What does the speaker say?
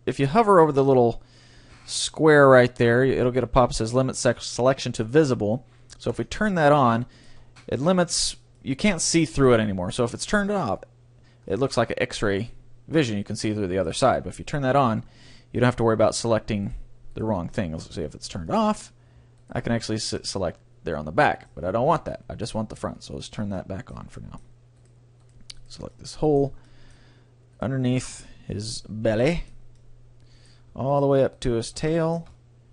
if you hover over the little square right there, it'll get a pop that says limit selection to visible. So if we turn that on, it limits, you can't see through it anymore. So if it's turned off, it looks like an X-ray vision. You can see through the other side. But if you turn that on, you don't have to worry about selecting the wrong thing. Let's see, if it's turned off, I can actually select there on the back, but I don't want that. I just want the front. So let's turn that back on for now. Select this hole underneath his belly, all the way up to his tail,